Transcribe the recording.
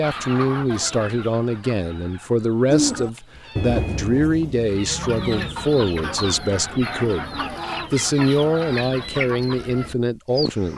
Afternoon we started on again, and for the rest of that dreary day struggled forwards as best we could, the Señor and I carrying the Infinite alternately.